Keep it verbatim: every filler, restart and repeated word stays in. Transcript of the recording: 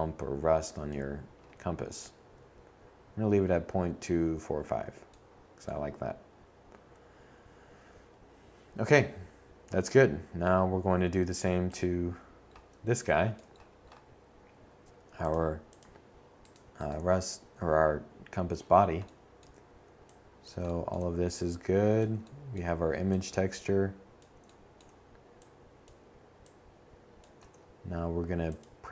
bump or rust on your compass. I'm going to leave it at zero point two four five because I like that. Okay, that's good. Now we're going to do the same to this guy. Our uh, rust or our compass body. So all of this is good. We have our image texture. Now we're going to